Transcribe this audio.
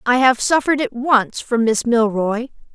I have suffered it once from Miss Milroy,